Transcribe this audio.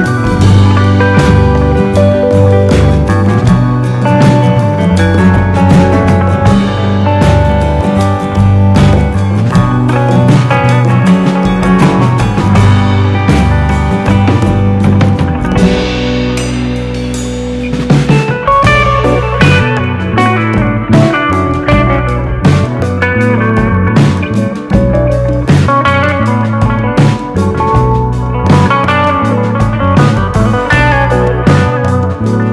(no speech)